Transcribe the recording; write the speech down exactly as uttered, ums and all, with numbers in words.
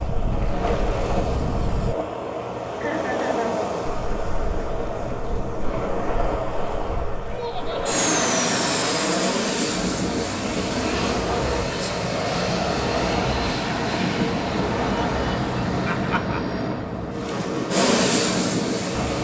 (no speech)